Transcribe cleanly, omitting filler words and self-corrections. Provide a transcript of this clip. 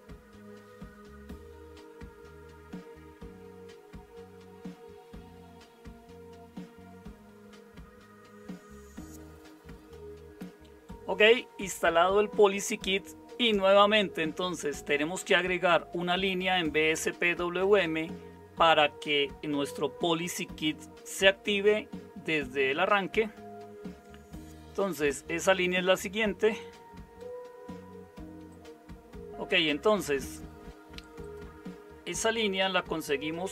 Ok, instalado el Policy Kit y nuevamente entonces tenemos que agregar una línea en BSPWM para que nuestro Policy Kit se active desde el arranque. Entonces esa línea es la siguiente. Ok, entonces esa línea la conseguimos